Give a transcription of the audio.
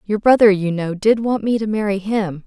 Your brother, you know, did want me to marry him.